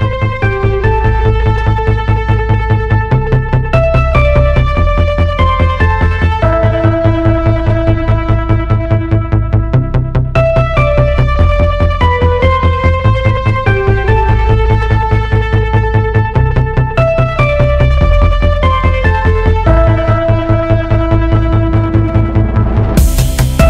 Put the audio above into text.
(no speech)